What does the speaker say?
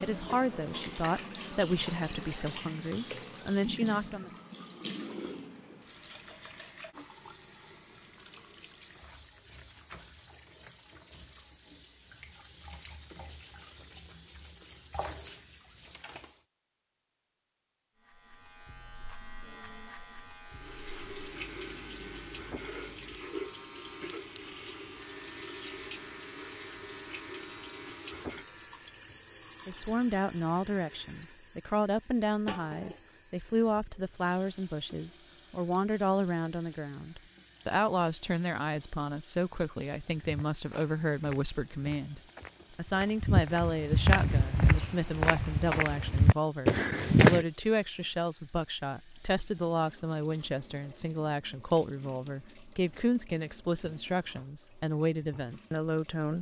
"It is hard, though," she thought, "that we should have to be so hungry." And then she knocked on the They swarmed out in all directions. They crawled up and down the hive. They flew off to the flowers and bushes, or wandered all around on the ground. The outlaws turned their eyes upon us so quickly I think they must have overheard my whispered command. Assigning to my valet the shotgun and the Smith & Wesson double-action revolver, I loaded 2 extra shells with buckshot, tested the locks on my Winchester and single-action Colt revolver, gave Coonskin explicit instructions, and awaited events in a low tone.